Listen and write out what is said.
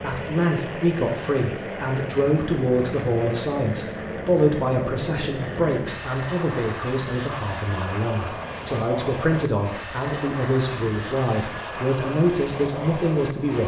At length we got free, and drove towards the Hall of Science, followed by a procession of brakes and other vehicles over half a mile long. Sides were printed on, and the others ruled wide, with a notice that nothing was to be written